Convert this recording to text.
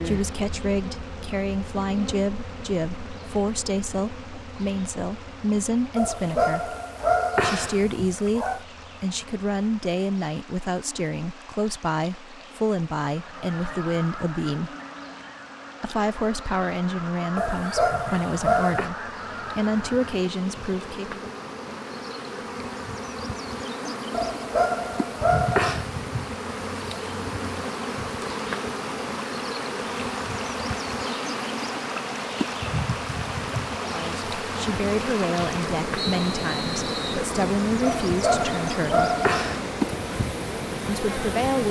She was ketch-rigged, carrying flying jib, fore staysail, mainsail, mizzen, and spinnaker. She steered easily, and she could run day and night without steering, close by, full and by, and with the wind abeam. A 5-horsepower engine ran the pumps when it was in order, and on 2 occasions proved capable. She buried her rail and deck many times, but stubbornly refused to turn turtle. This would prevail